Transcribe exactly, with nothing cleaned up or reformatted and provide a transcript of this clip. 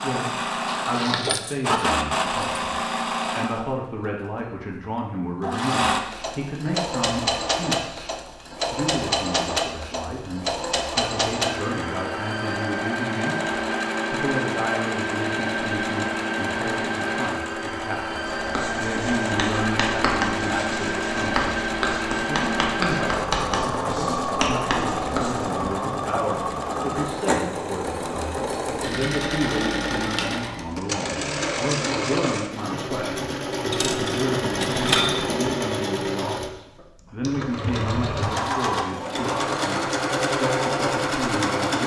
I want to say that. And I thought if the red light which had drawn him were removed, he could make some excuse. Do the red light and replicate the journey without anything he would do to me. The way the diary was making to inherit his time to the captain. Where he learned that he was an absolute power would be steady before the sun. Then the two would become on the wall. I was willing at my request to preserve the office. Then we can see how much of the story is true.